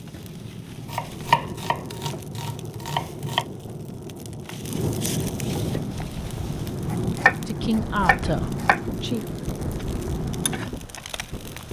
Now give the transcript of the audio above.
Sticking out. Cheap.